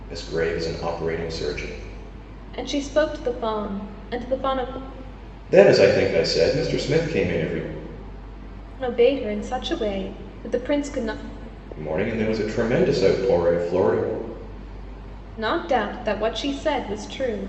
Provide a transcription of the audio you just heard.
Miss Gray is an operating surgeon. And she spoke to the phone, and to the phone of... Then, as I think I said, Mr. Smith came in and obeyed her in such a way that the prince could not... Good morning, and there was a tremendous outpouring of Florida. Not doubt that what she said was true.